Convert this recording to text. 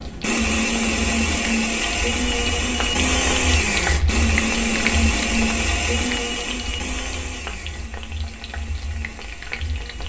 (no speech)